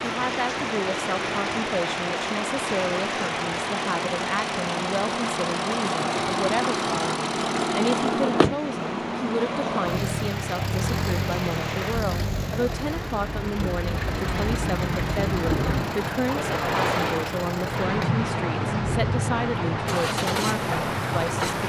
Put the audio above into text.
He had that degree of self-contemplation which necessarily accompanies the habit of acting on well-considered reasons of whatever quality, and if he could have chosen, he would have declined to see himself disapproved by men of the world. About 10 o'clock on the morning of the 27th of February, the currents of passengers along the Florentine streets set decidedly towards San Marco, twice as